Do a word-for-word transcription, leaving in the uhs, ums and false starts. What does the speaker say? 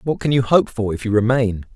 What can you hope for if you remain?